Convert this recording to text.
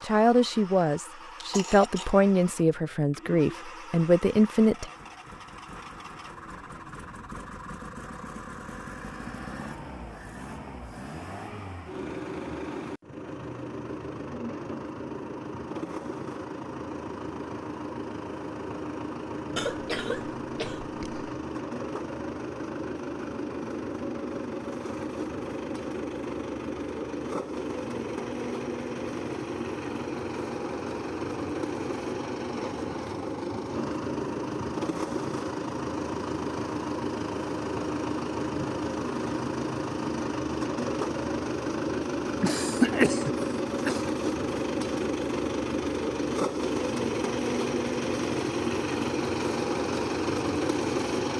Child as she was, she felt the poignancy of her friend's grief, and with the infinite